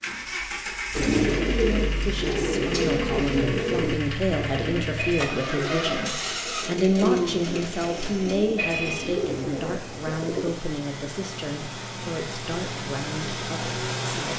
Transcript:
Fisher's spinal column and fluffing tail had interfered with his vision, and in launching himself he may have mistaken the dark round opening of the cistern for its dark round upside.